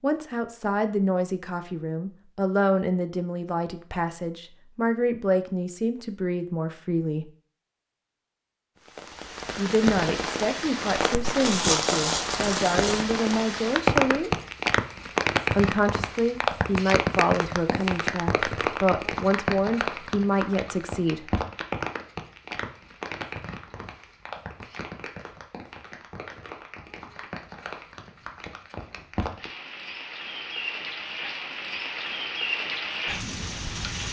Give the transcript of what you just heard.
Once outside the noisy coffee room, alone in the dimly lighted passage, Marguerite Blakeney seemed to breathe more freely. "You did not expect me quite so soon, did you, my darling little Margot, chérie?" Unconsciously, he might fall into a cunning trap, but once warned, he might yet succeed.